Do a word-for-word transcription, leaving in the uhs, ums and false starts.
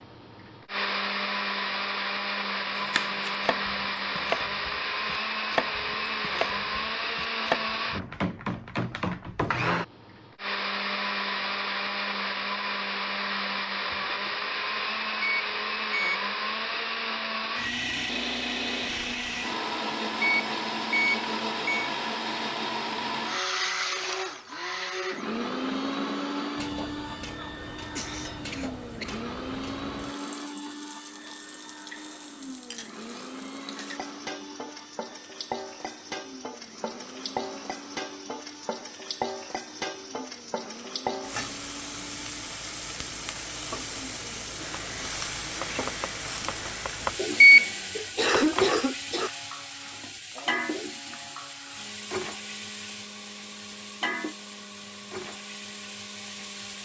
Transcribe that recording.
(no speech)